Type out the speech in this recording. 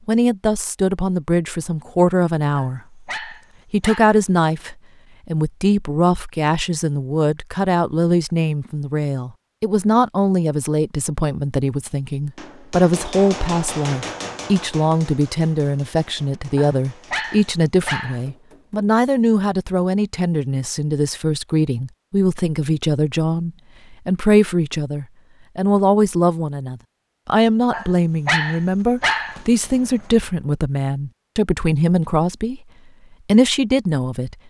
When he had thus stood upon the bridge for some quarter of an hour, he took out his knife, and with deep, rough gashes in the wood, cut out Lily's name from the rail. It was not only of his late disappointment that he was thinking, but of his whole past life. Each longed to be tender and affectionate to the other, each in a different way, but neither knew how to throw any tenderness into this first greeting. "We will think of each other, John, and pray for each other, and will always love one another. I am not blaming him, remember? These things are different with a man." Between him and Crosby? And if she did know of it,